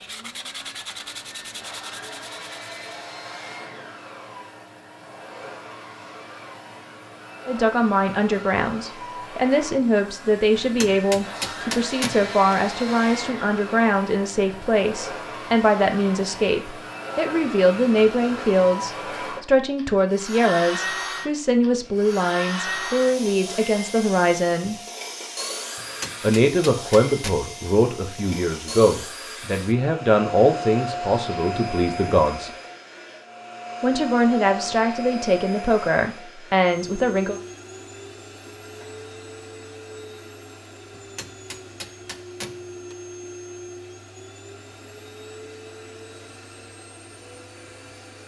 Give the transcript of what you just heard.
Dug a mine underground, and this in hopes that they should be able to proceed so far as to rise from underground in a safe place, and by that means escape. It revealed the neighboring fields, stretching toward the Sierras, whose sinuous blue lines were relieved against the horizon. A native of Coimbatore wrote a few years ago that we have done all things possible to please the gods. Winterbourne had abstractedly taken the poker, and with a wrinkle